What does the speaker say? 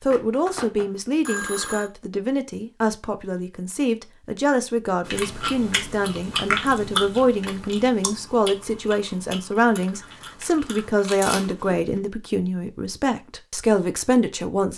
though it would also be misleading to ascribe to the divinity, as popularly conceived, a jealous regard for his pecuniary standing and the habit of avoiding and condemning squalid situations and surroundings simply because they are under grade in the pecuniary respect. The scale of expenditure once